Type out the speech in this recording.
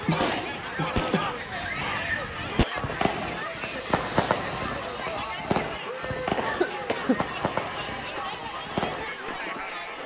(no speech)